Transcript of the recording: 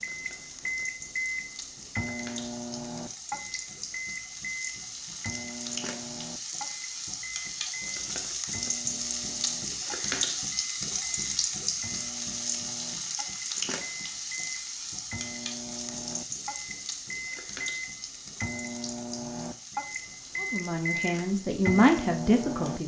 On your hands that you might have difficulty